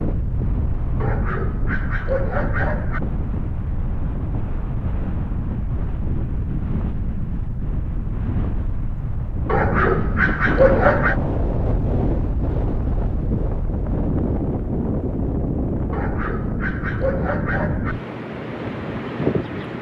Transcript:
(no speech)